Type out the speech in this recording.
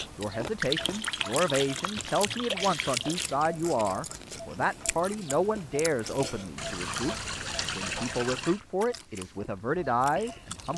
Your hesitation, your evasion, tells me at once on whose side you are. For that party no one dares openly to recruit. When people recruit for it, it is with averted eyes and humble